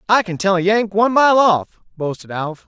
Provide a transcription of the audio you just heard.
"I can tell a Yank 1 mile off," boasted Alf.